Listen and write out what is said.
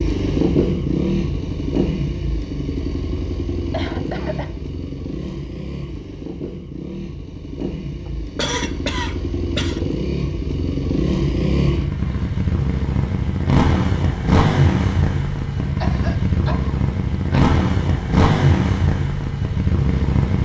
(no speech)